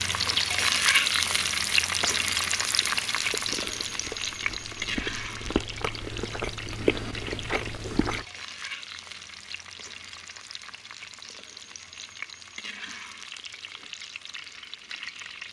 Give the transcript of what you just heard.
(no speech)